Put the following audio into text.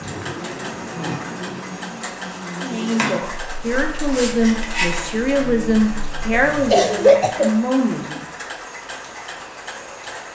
Names of spiritualism, materialism, parallelism, and monism.